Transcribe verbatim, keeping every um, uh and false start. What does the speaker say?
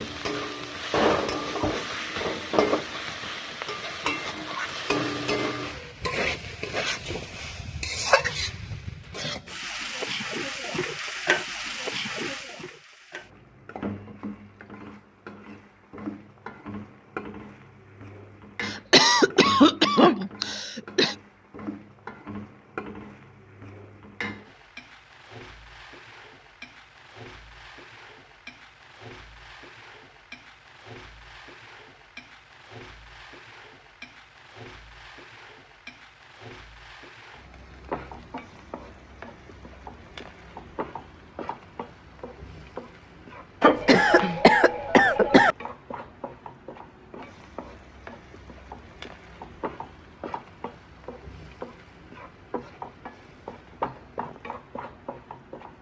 (no speech)